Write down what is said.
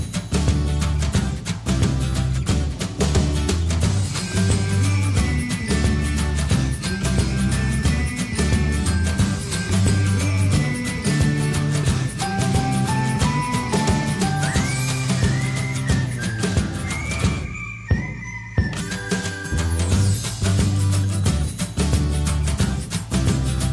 (no speech)